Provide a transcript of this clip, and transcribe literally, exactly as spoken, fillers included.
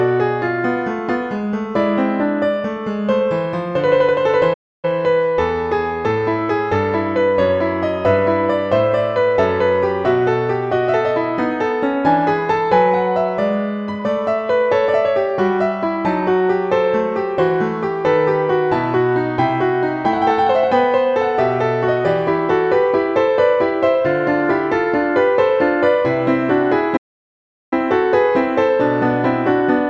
(no speech)